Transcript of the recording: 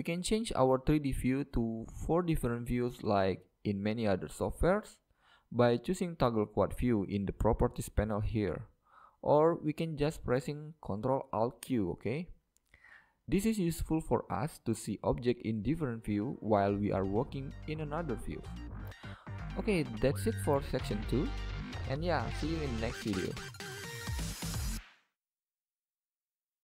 We can change our 3D view to 4 different views like in many other softwares by choosing toggle quad view in the properties panel here, or we can just pressing Ctrl-Alt-Q, okay? This is useful for us to see object in different view while we are working in another view. Okay, that's it for section 2, and yeah, see you in next video.